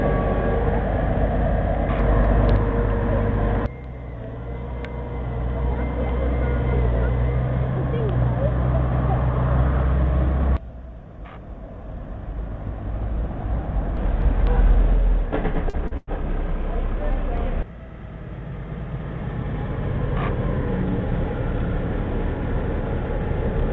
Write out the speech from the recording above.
(no speech)